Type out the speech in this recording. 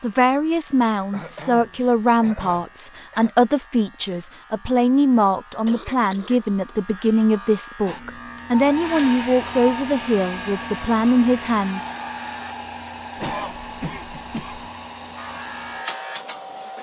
The various mounds, circular ramparts, and other features are plainly marked on the plan given at the beginning of this book, and anyone who walks over the hill with the plan in his hand